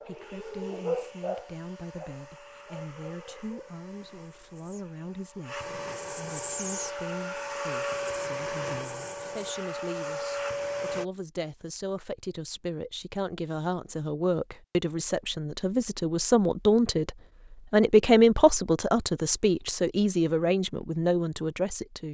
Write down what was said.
He crept in and sank down by the bed, and there 2 arms were flung around his neck, and a tear-stained face sought his own. Says she must leave us, that her lover's death has so affected her spirit she can't give her heart to her work. Of reception that her visitor was somewhat daunted, and it became impossible to utter the speech so easy of arrangement with no one to address it to.